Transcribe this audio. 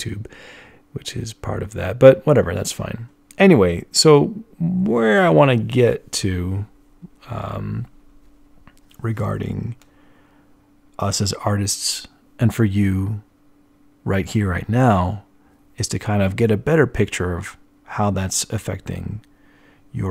tube, which is part of that. But whatever, that's fine. Anyway, so where I want to get to regarding us as artists and for you right here, right now, is to kind of get a better picture of how that's affecting